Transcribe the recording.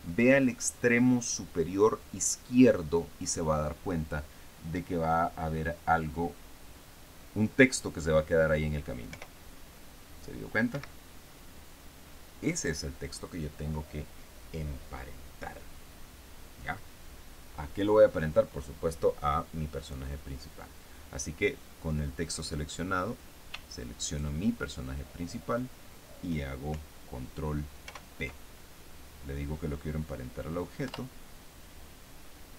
Ve al extremo superior izquierdo y se va a dar cuenta de que va a haber algo, un texto que se va a quedar ahí en el camino. ¿Se dio cuenta? Ese es el texto que yo tengo que emparentar. ¿Ya? ¿A qué lo voy a aparentar? Por supuesto a mi personaje principal. Así que con el texto seleccionado, selecciono mi personaje principal y hago control P. Le digo que lo quiero emparentar al objeto